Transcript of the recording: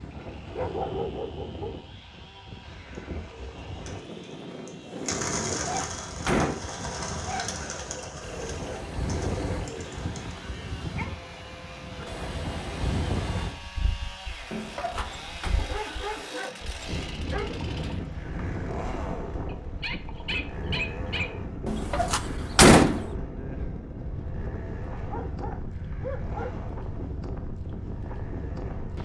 (no speech)